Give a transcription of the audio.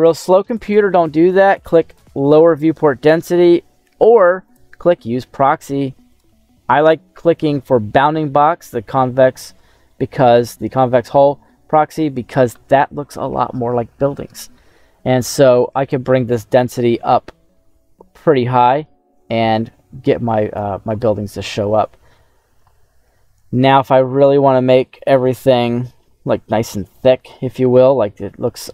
Real slow computer, don't do that. Click lower viewport density or click use proxy. I like clicking for bounding box, the convex hull proxy, because that looks a lot more like buildings. And so I can bring this density up pretty high and get my my buildings to show up. Now if I really want to make everything like nice and thick, if you will, like it looks